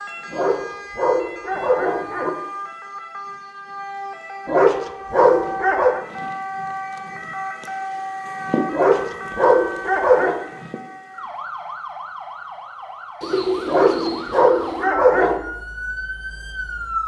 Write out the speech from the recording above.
(no speech)